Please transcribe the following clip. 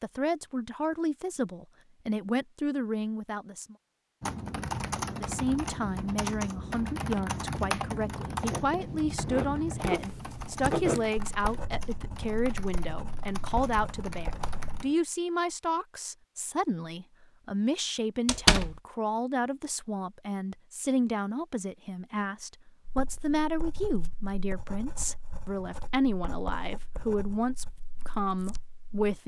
The threads were hardly visible, and it went through the ring without the small. At the same time, measuring 100 yards quite correctly, he quietly stood on his head, stuck his legs out at the carriage window, and called out to the bear, "Do you see my stalks?" Suddenly, a misshapen toad crawled out of the swamp and, sitting down opposite him, asked, "What's the matter with you, my dear prince?" Never left anyone alive who had once come with